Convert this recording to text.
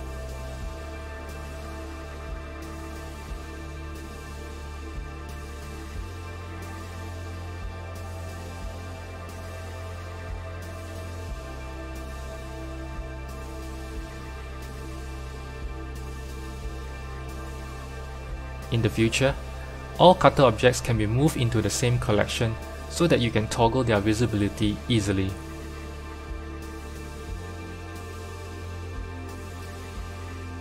In the future, all cutter objects can be moved into the same collection so that you can toggle their visibility easily.